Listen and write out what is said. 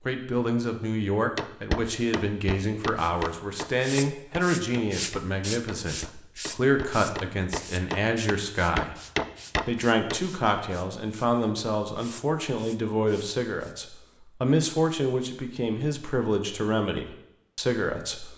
great buildings of New York, at which he had been gazing for hours, were standing, heterogeneous but magnificent, clear-cut against an azure sky. They drank 2 cocktails, and found themselves unfortunately devoid of cigarettes, a misfortune which it became his privilege to remedy. Cigarettes,